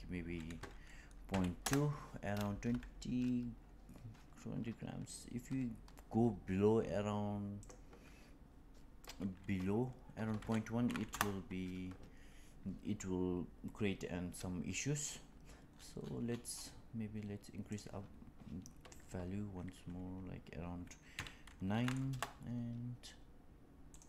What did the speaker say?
maybe 0.2, around 20 grams. If you go below around 0.1, it will create some issues. So let's increase our value once more, like around 9, and